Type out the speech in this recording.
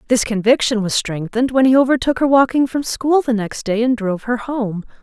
This conviction was strengthened when he overtook her walking from school the next day and drove her home,